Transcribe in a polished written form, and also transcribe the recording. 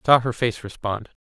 saw her face respond.